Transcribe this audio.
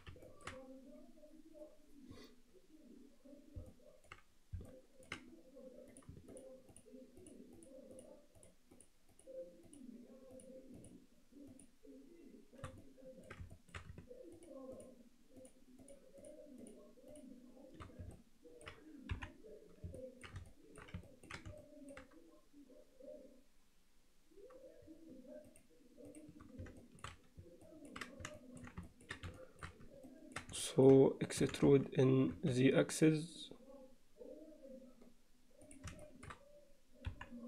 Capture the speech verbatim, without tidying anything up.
So extrude in Z axis